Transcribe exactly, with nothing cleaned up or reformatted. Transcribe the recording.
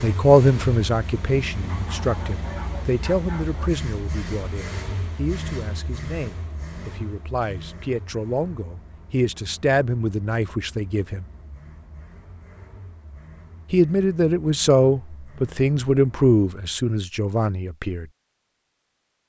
They call him from his occupation and instruct him. They tell him that a prisoner will be brought in. He is to ask his name. If he replies Pietro Longo, he is to stab him with the knife which they give him. He admitted that it was so, but things would improve as soon as Giovanni appeared.